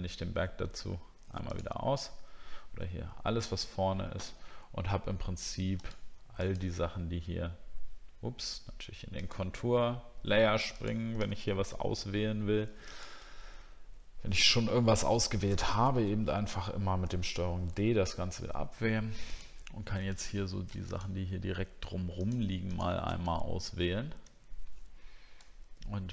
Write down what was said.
ich den Back dazu einmal wieder aus oder hier alles, was vorne ist, und habe im Prinzip all die Sachen, die hier, natürlich in den Kontur-Layer springen, wenn ich hier was auswählen will. Wenn ich schon irgendwas ausgewählt habe, eben einfach immer mit dem STRG D das Ganze wieder abwählen und kann jetzt hier so die Sachen, die hier direkt drumherum liegen, mal einmal auswählen. Und